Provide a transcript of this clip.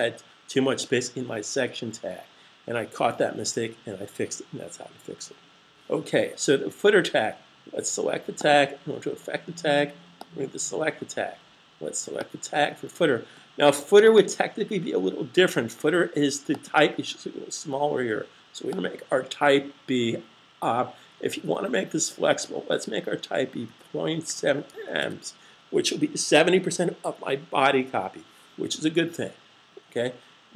had too much space in my section tag. And I caught that mistake and I fixed it, and that's how to fix it. Okay, so the footer tag. Let's select the tag. I'm going to affect the tag. We're going to select the tag. Let's select the tag for footer. Now, footer would technically be a little different. Footer is the type. It's just a little smaller here. So we're going to make our type be, if you want to make this flexible, let's make our type be 0.7 ems, which will be 70% of my body copy, which is a good thing. Okay.